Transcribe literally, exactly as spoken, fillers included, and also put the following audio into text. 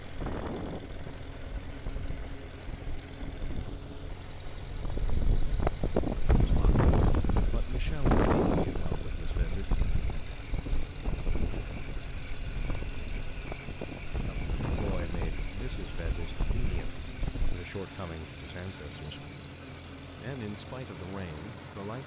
But Michelle is deeply in love with this visit. Roy made Missus Vezit lenient for the shortcomings of his ancestors. And in spite of the rain, the light